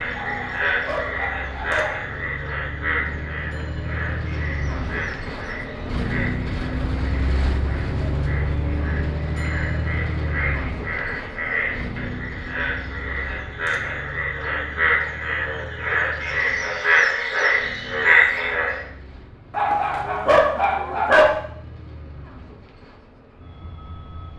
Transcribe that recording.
(no speech)